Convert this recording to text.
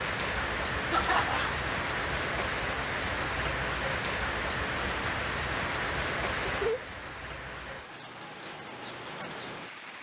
(no speech)